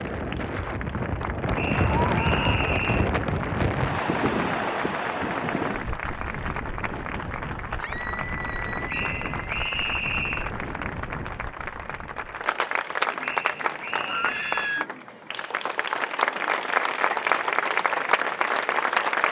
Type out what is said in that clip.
(no speech)